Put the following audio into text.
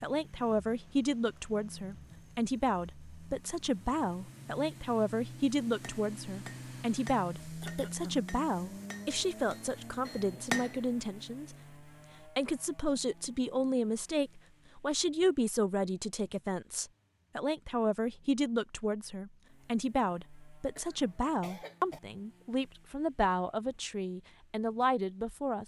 At length, however, he did look towards her, and he bowed, but such a bow! At length, however, he did look towards her, and he bowed, but such a bow! If she felt such confidence in my good intentions, and could suppose it to be only a mistake, why should you be so ready to take offense? At length, however, he did look towards her, and he bowed, but such a bow! Something leaped from the bough of a tree and alighted before us.